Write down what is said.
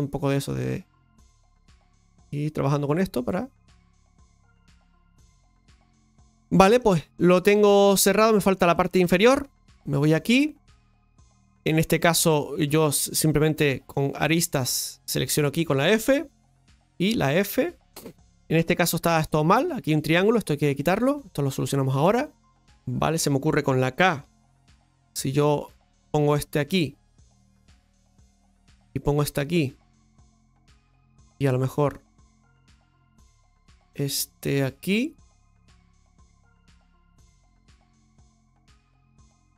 un poco de eso, de ir trabajando con esto para... Vale, pues lo tengo cerrado, me falta la parte inferior. Me voy aquí. En este caso yo simplemente con aristas selecciono aquí con la F y la F. En este caso está esto mal, aquí un triángulo, esto hay que quitarlo. Esto lo solucionamos ahora. Vale, se me ocurre con la K. Si yo pongo este aquí y pongo este aquí y a lo mejor este aquí.